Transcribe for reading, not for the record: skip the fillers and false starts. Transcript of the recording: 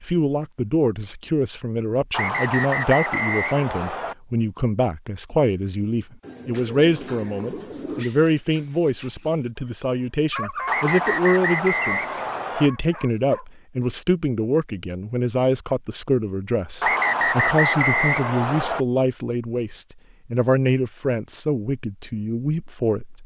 If you will lock the door to secure us from interruption, I do not doubt that you will find him, when you come back, as quiet as you leave him." It was raised for a moment, and a very faint voice responded to the salutation, as if it were at a distance. He had taken it up, and was stooping to work again, when his eyes caught the skirt of her dress. "I cause you to think of your useful life laid waste, and of our native France, so wicked to you. Weep for it.